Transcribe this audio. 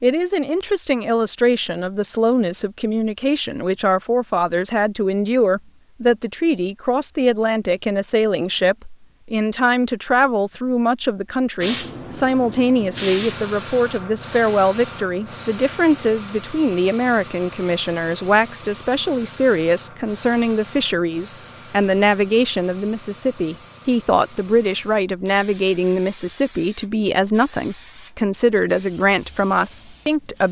It is an interesting illustration of the slowness of communication which our forefathers had to endure, that the treaty crossed the Atlantic in a sailing ship, in time to travel through much of the country, simultaneously with the report of this farewell victory. The differences between the American commissioners waxed especially serious concerning the fisheries and the navigation of the Mississippi. He thought the British right of navigating the Mississippi to be as nothing, considered as a grant from us.